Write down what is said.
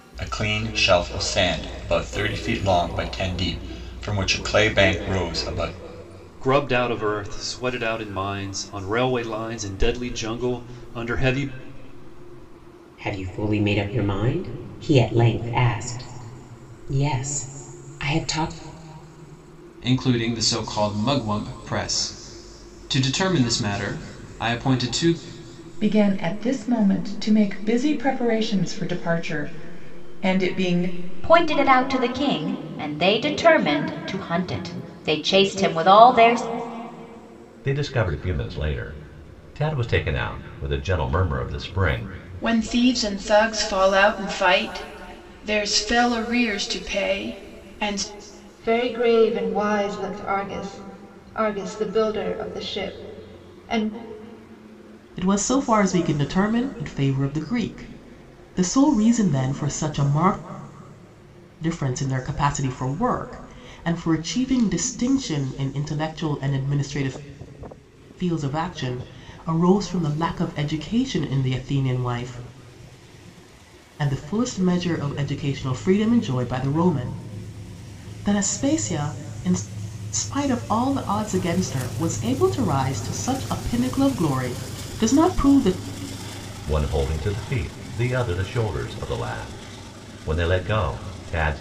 a clean shelf of sand, about 30 feet long by 10 deep, from which a clay bank rose about. Grubbed out of earth, sweated out in mines, on railway lines, in deadly jungle, under heavy... Have you fully made up your mind? He at length asked. Yes, I have talked... including the so-called Mugwump Press. To determine this matter, I appointed 2... began at this moment to make busy preparations for departure, and it being... pointed it out to the king, and they determined to hunt it. They chased him with all their... They discovered a few minutes later. Tad was taken out with a gentle murmur of the spring. When thieves and thugs fall out and fight, there's fell arrears to pay, and... Very grave and wise looked Argus the builder of the ship, and... It was, so far as we can determine, in favor of the Greek. The sole reason then for such a marked difference in their capacity for work, and for achieving distinction in intellectual and administrative fields of action, arose from the lack of education in the Athenian life, and the fullest measure of educational freedom enjoyed by the Roman. That Aspasia, in spite of all the odds against her, was able to rise to such a pinnacle of glory does not prove that... One holding to the feet, the other the shoulders of the lad. When they let go, Tad's